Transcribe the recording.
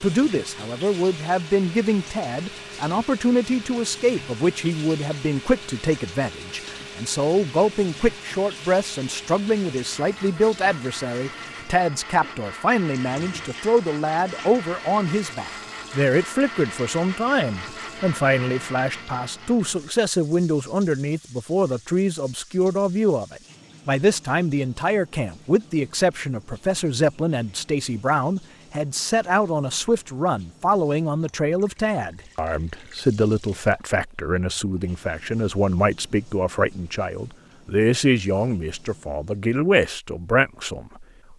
To do this, however, would have been giving Tad an opportunity to escape, of which he would have been quick to take advantage. And so, gulping quick, short breaths and struggling with his slightly built adversary, Tad's captor finally managed to throw the lad over on his back. There it flickered for some time, and finally flashed past 2 successive windows underneath before the trees obscured our view of it. By this time, the entire camp, with the exception of Professor Zeppelin and Stacy Brown, had set out on a swift run, following on the trail of Tad. "Armed," said the little fat factor in a soothing fashion, as one might speak to a frightened child. "This is young Mr. Fothergill West of Branksome.